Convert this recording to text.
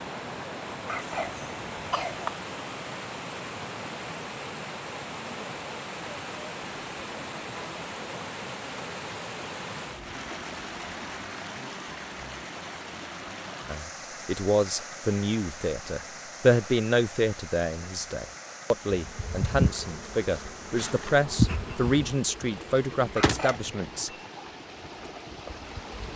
It was the new theatre. There had been no theatre there in his day. Motley and handsome figure was the press, the Regent Street photographic establishments,